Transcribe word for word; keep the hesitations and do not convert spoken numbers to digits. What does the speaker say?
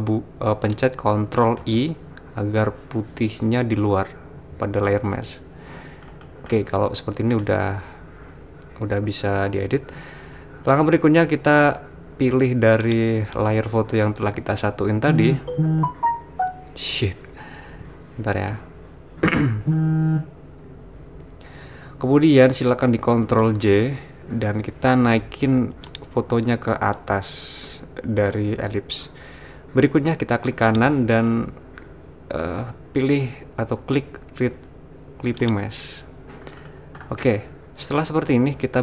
Bu, uh, pencet Ctrl I agar putihnya di luar pada layer mesh. Oke, kalau seperti ini udah udah bisa diedit. Langkah berikutnya kita pilih dari layer foto yang telah kita satuin tadi. Shit, bentar ya. Kemudian silakan di Ctrl J dan kita naikin fotonya ke atas dari elips. Berikutnya kita klik kanan dan uh, pilih atau klik Read Clipping Mesh. Oke, setelah seperti ini kita